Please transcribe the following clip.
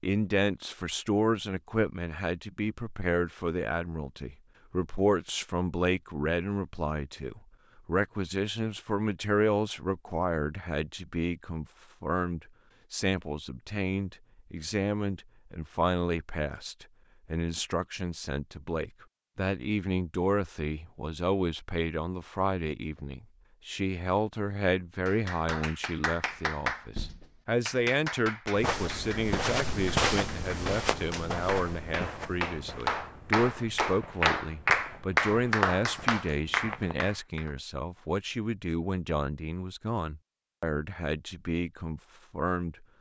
indents for stores and equipment had to be prepared for the Admiralty. Reports from Blake read and replied to. Requisitions for materials required had to be confirmed, samples obtained, examined, and finally passed, and instructions sent to Blake. That evening Dorothy was always paid on the Friday evening. She held her head very high when she left the office. As they entered, Blake was sitting exactly as Quentin had left him an hour and a half previously. Dorothy spoke lightly, but during the last few days she'd been asking herself what she would do when John Dean was gone. Had to be confirmed,